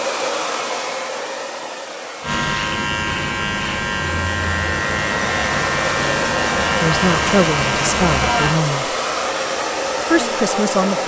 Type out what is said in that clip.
There's no trouble in disguise for me. First Christmas on the